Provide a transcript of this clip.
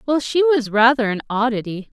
Well, she was rather an oddity.